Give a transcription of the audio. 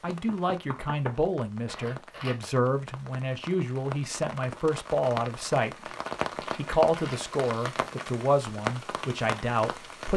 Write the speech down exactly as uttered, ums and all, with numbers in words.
"I do like your kind of bowling, mister," he observed when, as usual, he sent my first ball out of sight. He called to the scorer, if there was one, which I doubt,